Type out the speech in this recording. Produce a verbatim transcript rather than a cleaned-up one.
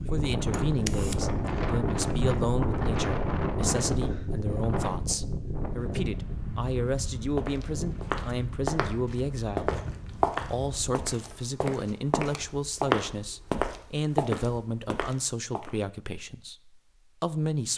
For the intervening days, the bird must be alone with nature, necessity, and their own thoughts. I repeated, I arrested, you will be imprisoned. I imprisoned, you will be exiled. All sorts of physical and intellectual sluggishness, and the development of unsocial preoccupations. Of many sorts.